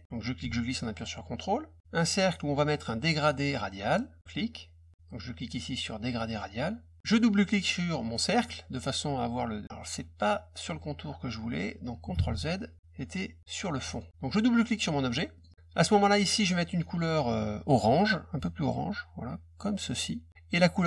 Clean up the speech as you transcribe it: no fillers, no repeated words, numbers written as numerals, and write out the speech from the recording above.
Donc je clique, je glisse, on appuie sur CTRL. Un cercle où on va mettre un dégradé radial, clic. Donc je clique ici sur dégradé radial. Je double-clique sur mon cercle, de façon à avoir le... Alors c'est pas sur le contour que je voulais, donc CTRL Z, c'était sur le fond. Donc je double-clique sur mon objet. À ce moment-là, ici, je vais mettre une couleur orange, un peu plus orange, voilà, comme ceci. Et la couleur